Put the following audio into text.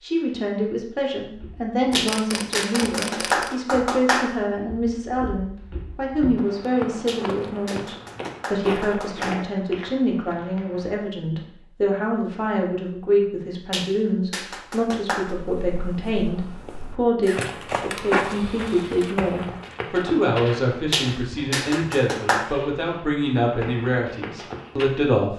She returned it with pleasure, and then, advancing to Amelia, he spoke both to her and Mrs. Allen, by whom he was very civilly acknowledged. That he purposed to intended chimney climbing was evident, though how the fire would have agreed with his pantaloons, not to speak of what they contained, poor Dick appeared completely to ignore. For 2 hours our fishing proceeded energetically, but without bringing up any rarities. Lifted off,